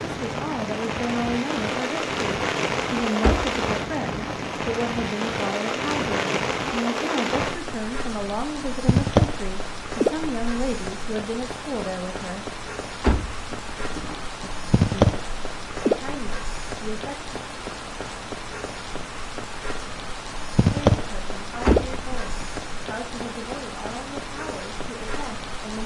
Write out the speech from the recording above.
Actually, all that was going on in our history. Even more typical friend to what had been thought at Calgary, and was now just returned from a long visit in the country to some young ladies who had been at school there with her. The kindness, the affection. How she had devoted all her powers to effect and